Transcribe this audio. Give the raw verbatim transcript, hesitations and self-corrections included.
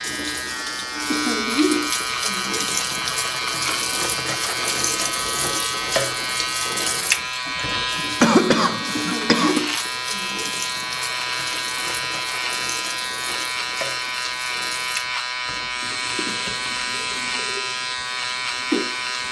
(no speech)